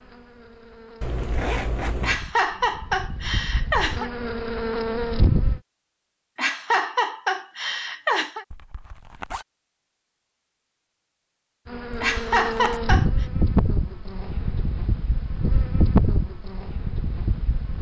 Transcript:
(no speech)